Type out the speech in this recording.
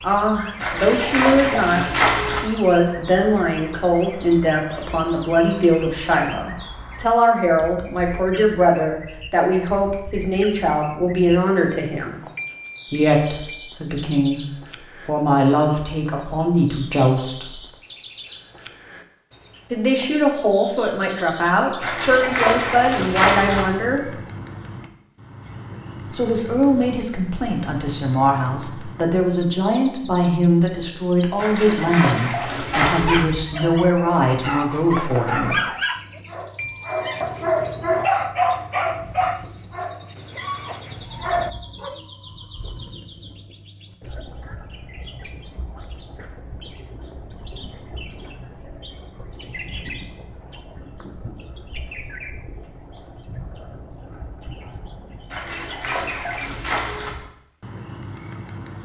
Though she knew it not, he was then lying cold in death upon the bloody field of Shiloh. Tell our herald, my poor dear brother, that we hope his name child will be an honor to him." "Yet," said the king, "for my love take upon me to joust." "Did they shoot a hole so it might drop out?" queried Rosebud in wide-eyed wonder. So this earl made his complaint unto Sir Marhaus, that there was a giant by him that destroyed all his lands, and had neither nowhere ride nor go for him.